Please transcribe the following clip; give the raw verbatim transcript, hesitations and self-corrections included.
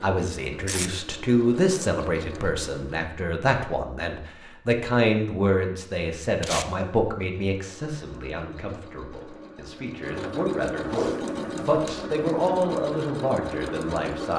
I was introduced to this celebrated person after that one, and the kind words they said about my book made me excessively uncomfortable. His features were rather good, but they were all a little larger than life size.